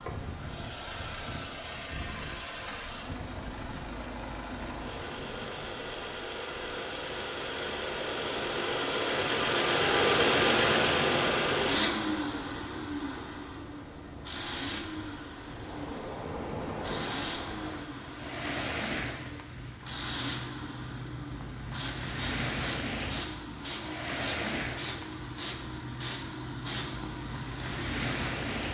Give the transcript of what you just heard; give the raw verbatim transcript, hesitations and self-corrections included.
(no speech)